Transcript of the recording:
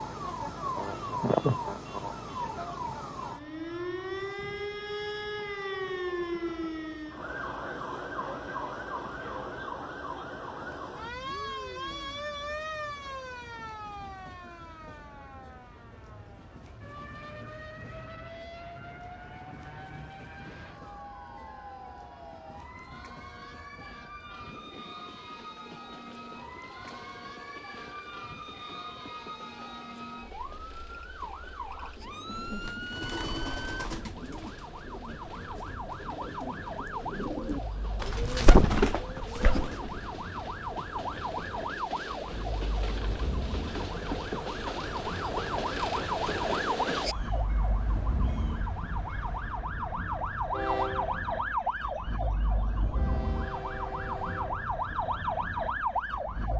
(no speech)